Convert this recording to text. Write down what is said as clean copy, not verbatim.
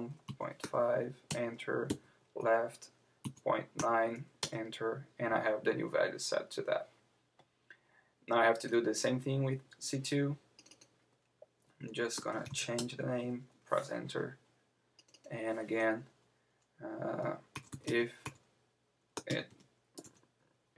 0.5, enter, left, 0.9, enter, and I have the new value set to that. Now I have to do the same thing with C2. I'm just gonna change the name, press enter, and again, if it